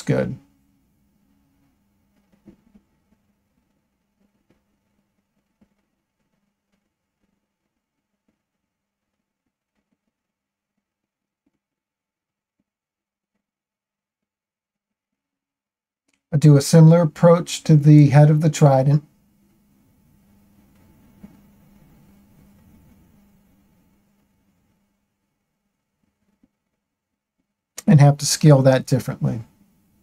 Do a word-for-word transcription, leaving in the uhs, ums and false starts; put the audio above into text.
good. I do a similar approach to the head of the trident. And have to scale that differently.